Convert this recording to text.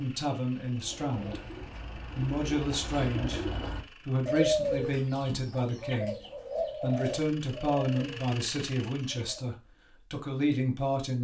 tavern in Strand, Roger Lestrange, who had recently been knighted by the king and returned to Parliament by the city of Winchester, took a leading part in